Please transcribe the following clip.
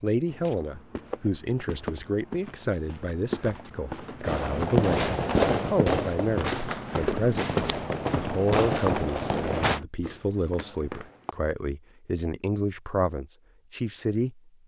Lady Helena, whose interest was greatly excited by this spectacle, got out of the way, followed by Mary, and presently the whole company surrounded the peaceful little sleeper. Quietly is an English province, chief city